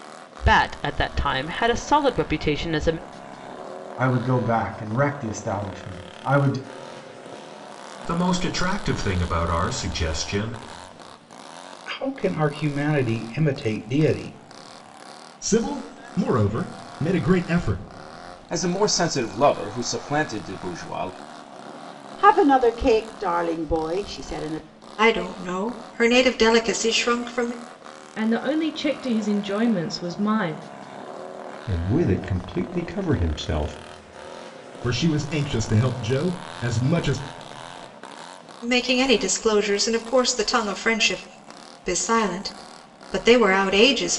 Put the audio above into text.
Bat, at that time, had a solid reputation as a... I would go back and wreck the establishment. I would... The most attractive thing about our suggestion... How can our humanity imitate deity? Civil, moreover, made a great effort. As a more sensitive lover who supplanted the bourgeois... Have another cake, darling boy, she said in a... I don't know. Her native delicacy shrunk from... And the only check to his enjoyments was mine. And with it completely covered himself. For she was anxious to help Joe as much as... Making any disclosures, and of course the tongue of friendship is silent. But they were out ages.